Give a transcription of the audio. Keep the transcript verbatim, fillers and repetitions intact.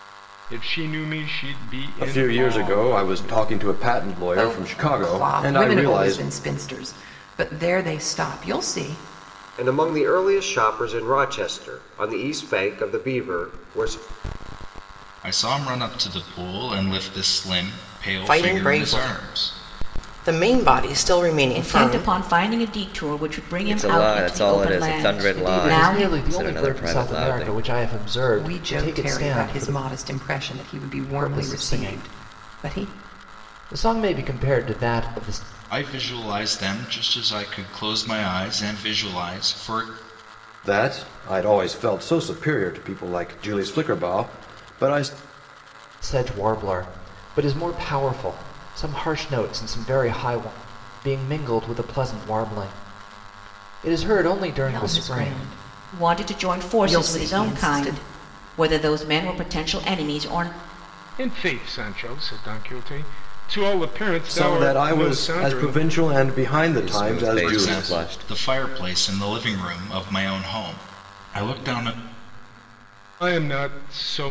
If she knew me, she'd be in A few years law. ago, I was talking to a patent lawyer oh, from Chicago, cloth. and Women I realized... Women have always been spinsters, but there they stop. You'll see. And among the earliest shoppers in Rochester, on the east bank of the Beaver, were... I saw him run up to the pool and lift this slim, pale Fighting figure in his arms. The main body still remaining firm. Intent upon finding a detour which would bring him it's out into the open land. It's unwritten lie. Now, nearly the only bird from South America thing. which I have observed. We joked Terry about his modest impression that he would be warmly received. But he... The song may be compared to that of the... I visualized them just as I could close my eyes and visualize for... That, I'd always felt so superior to people like Julius Flickerbaugh, but I... Sedge warbler, but is more powerful. Some harsh notes and some very high ones, being mingled with a pleasant warbling. It is heard only during the spring. Wanted to join forces with his own kind, whether those men were potential enemies or... In faith, Sancho, said Don Quixote, to all appearance so that I was as provincial and behind the times as Julius. The fireplace in the living room of my own home. I looked down at... I am not so